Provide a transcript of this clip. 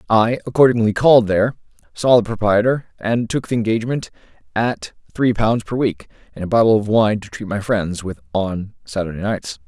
I accordingly called there, saw the proprietor, and took the engagement at £3 per week and a bottle of wine to treat my friends with on Saturday nights.